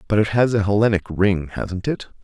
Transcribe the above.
But it has a Hellenic ring, hasn't it?